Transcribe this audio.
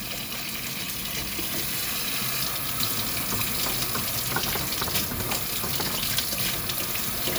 (no speech)